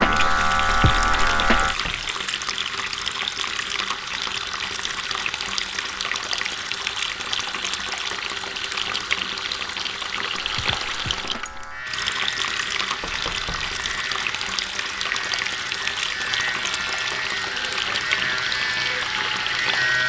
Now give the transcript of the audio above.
(no speech)